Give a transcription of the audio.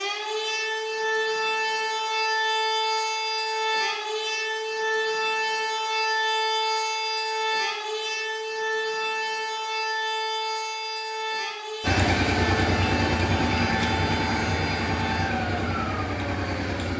(no speech)